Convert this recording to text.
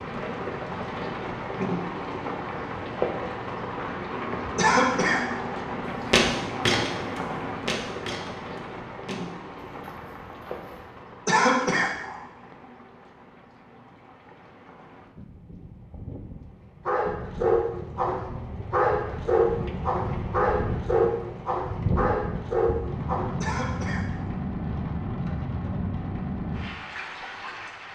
(no speech)